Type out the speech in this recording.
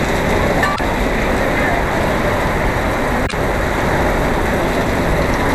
(no speech)